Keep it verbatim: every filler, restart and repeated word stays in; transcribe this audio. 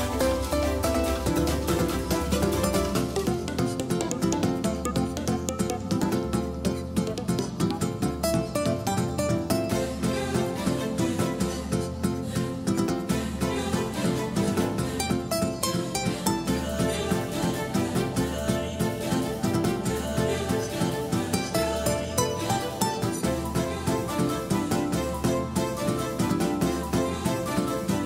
(no speech)